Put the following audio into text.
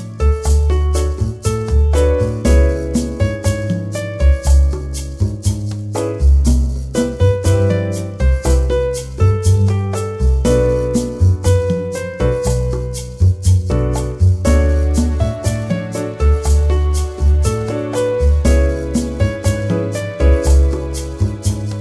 (no speech)